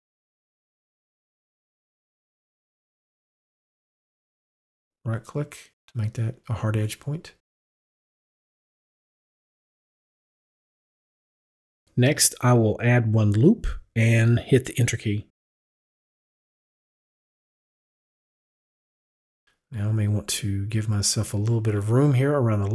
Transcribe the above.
Right click to make that a hard edge point. Next, I will add one loop and hit the Enter key. Now I may want to give myself a little bit of room here around the